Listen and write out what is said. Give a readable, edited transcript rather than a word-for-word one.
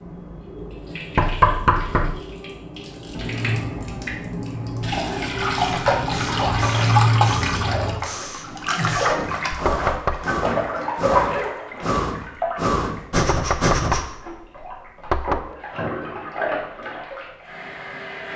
(no speech)